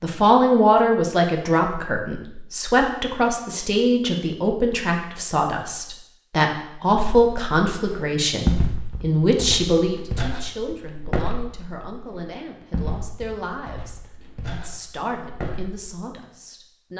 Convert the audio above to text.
The falling water was like a drop curtain, swept across the stage of the open tract of sawdust. That awful conflagration, in which she believed 2 children belonging to her uncle and aunt had lost their lives, had started in the sawdust.